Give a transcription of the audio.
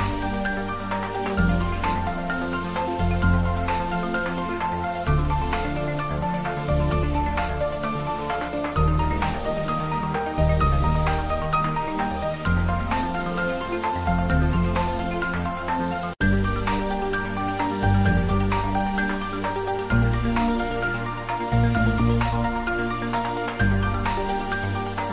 (no speech)